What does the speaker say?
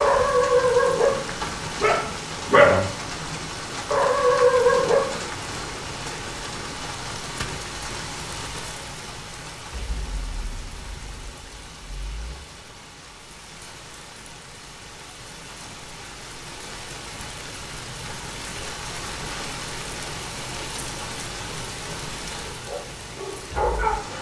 (no speech)